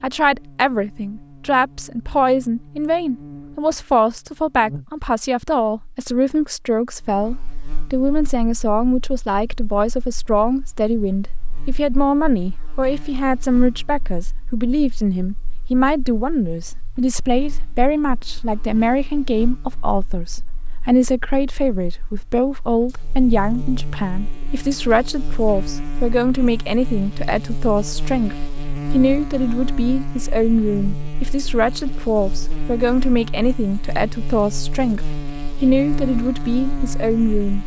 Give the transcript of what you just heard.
I tried everything, traps and poison, in vain, and was forced to fall back on pussy after all. As the rhythmic strokes fell, the woman sang a song which was like the voice of a strong, steady wind. If he had more money, or if he had some rich backers who believed in him, he might do wonders. It is played very much like the American game of authors, and is a great favorite with both old and young in Japan. If these wretched dwarfs were going to make anything to add to Thor's strength, he knew that it would be his own ruin. If these wretched dwarfs were going to make anything to add to Thor's strength, he knew that it would be his own ruin.